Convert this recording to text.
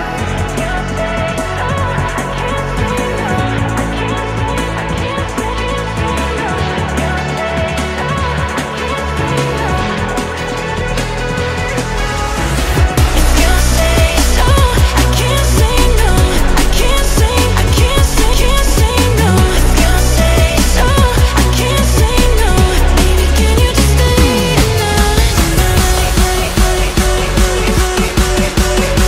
(no speech)